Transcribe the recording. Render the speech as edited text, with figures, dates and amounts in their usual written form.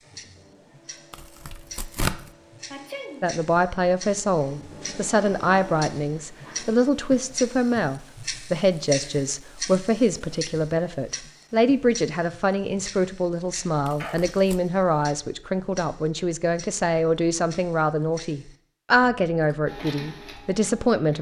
That the byplay of her soul, the sudden eye brightenings, the little twists of her mouth, the head gestures, were for his particular benefit. Lady Bridget had a funny, inscrutable little smile and a gleam in her eyes which crinkled up when she was going to say or do something rather naughty. "Getting over it, Biddy. The disappointment